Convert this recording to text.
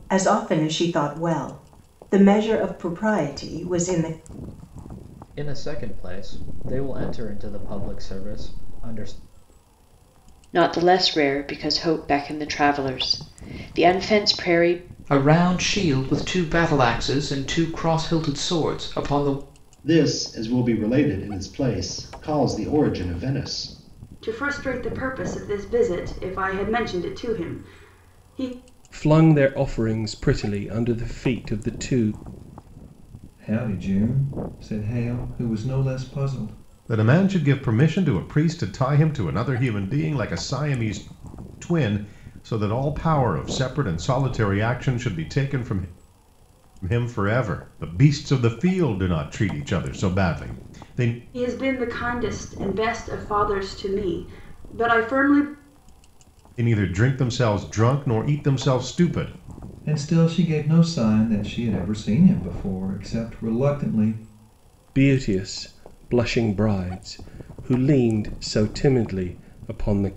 as often as she thought well. The measure of propriety was in the second place, they will enter into the public service under... Not the less rare because hope beckoned the travelers. The unfenced prairie... A round shield with 2 battle-axes and 2 cross-hilted swords upon the... This, as will be related in its place, calls the origin of Venice. To frustrate the purpose of this visit, if I had mentioned it to him, he... flung their offerings prettily under the feet of the 2. "Howdy, June," said Hale, who was no less puzzled. That a man should give permission to a priest to tie him to another human being like a Siamese twin, so that all power of separate and solitary action should be taken from him forever. The beasts of the field do not treat each other so badly. He has been the kindest and best of fathers to me, but I firmly... They neither drink themselves drunk nor eat themselves stupid. And still she gave no sign that she had ever seen him before, except reluctantly. Beauteous, blushing brides, who leaned so timidly upon the